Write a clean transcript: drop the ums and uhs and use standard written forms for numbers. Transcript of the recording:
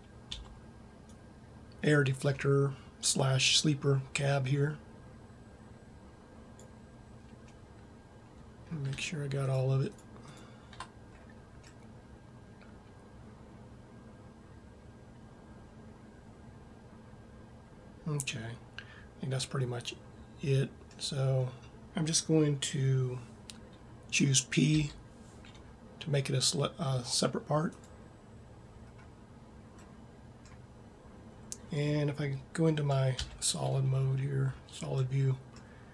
air deflector / sleeper cab here. Make sure I got all of it. Okay, I think that's pretty much it. So I'm just going to choose P to make it a separate part. And if I go into my solid mode here, solid view,